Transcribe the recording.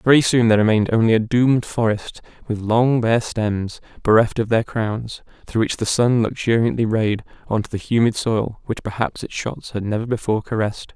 Very soon there remained only a doomed forest, with long bare stems, bereft of their crowns, through which the sun luxuriantly rayed onto the humid soil which perhaps its shots had never before caressed.